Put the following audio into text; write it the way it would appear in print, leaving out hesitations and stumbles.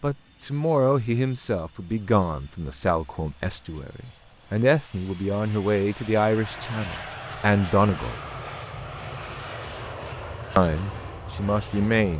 But tomorrow he himself would be gone from the Salcombe estuary, and Ethne would be on her way to the Irish Channel and Donegal. She must remain